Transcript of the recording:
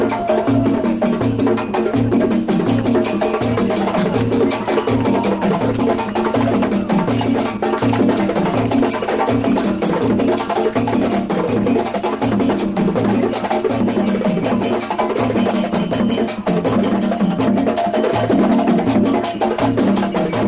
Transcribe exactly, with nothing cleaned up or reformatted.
(no speech)